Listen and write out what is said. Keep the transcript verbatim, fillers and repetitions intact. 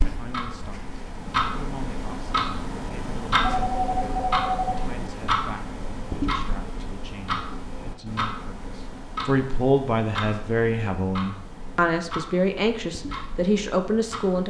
finally stopped. For a moment or so, gave a little tilt, tied his head back, which was strapped to the chain, but to no purpose, for he pulled by the head very heavily. Johannes was very anxious that he should open a school and